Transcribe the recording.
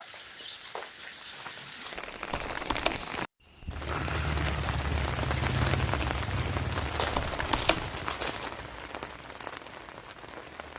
(no speech)